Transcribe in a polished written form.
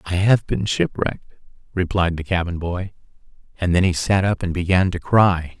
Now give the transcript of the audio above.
"I have been shipwrecked," replied the cabin boy, and then he sat up and began to cry.